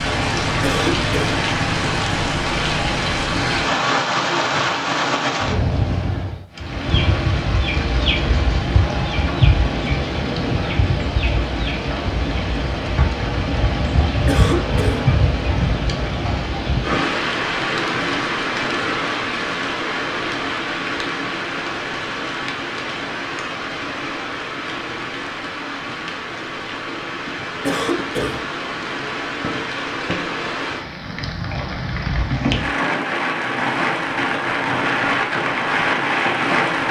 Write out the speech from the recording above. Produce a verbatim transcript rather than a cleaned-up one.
(no speech)